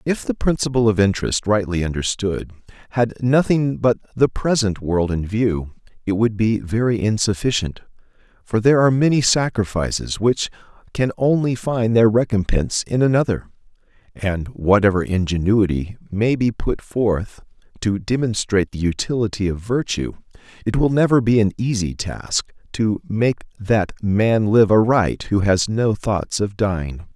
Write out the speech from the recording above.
If the principle of interest, rightly understood, had nothing but the present world in view, it would be very insufficient. For there are many sacrifices which can only find their recompense in another. And whatever ingenuity may be put forth to demonstrate the utility of virtue, it will never be an easy task to make that man live aright who has no thoughts of dying.